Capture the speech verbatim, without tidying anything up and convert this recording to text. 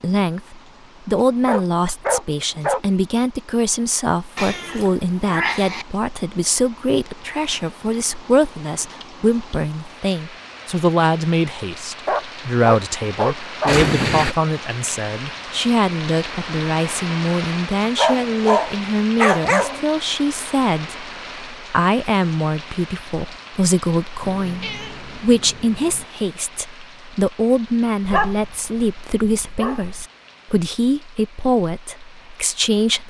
length, the old man lost his patience and began to curse himself for a fool in that he had parted with so great a treasure for this worthless, whimpering thing. So the lad made haste, drew out a table, laid the cloth on it, and said, She had looked at the rising moon, and then she had looked in her mirror, and still she said, I am more beautiful. It was a gold coin, which in his haste the old man had let slip through his fingers. Could he, a poet, exchange